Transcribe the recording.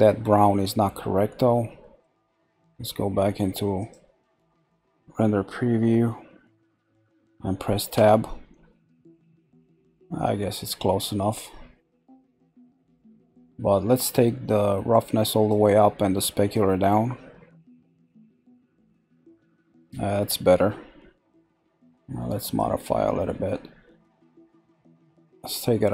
that brown is not correct though. Let's go back into render preview and press tab. I guess it's close enough. But let's take the roughness all the way up and the specular down. That's better. Now let's modify a little bit. Let's take it